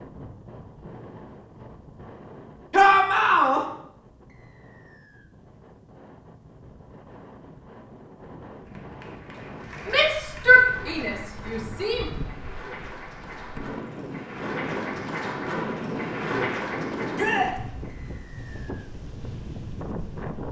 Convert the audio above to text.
Come on! Mr. Penis, you see?